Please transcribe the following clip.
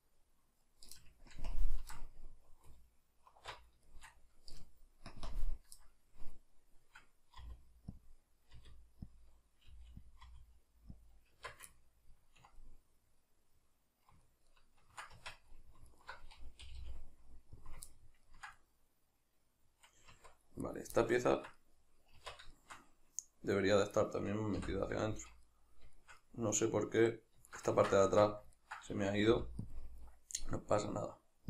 Vale, esta pieza debería de estar también metida hacia adentro. No sé por qué esta parte de atrás se me ha ido. No pasa nada.